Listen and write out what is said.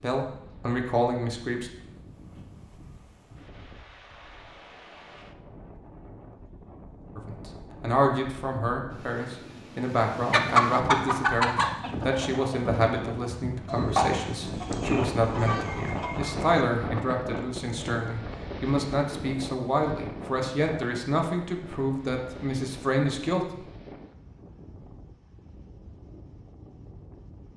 Help, I'm recalling my scripts. Perfect. And argued from her parents in the background and rapidly determined that she was in the habit of listening to conversations she was not meant to hear. Miss Tyler, interrupted Lucien sternly, you must not speak so wildly, for as yet there is nothing to prove that Mrs. Vrain is guilty.